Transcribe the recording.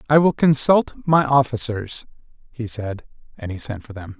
"I will consult my officers," he said, and he sent for them.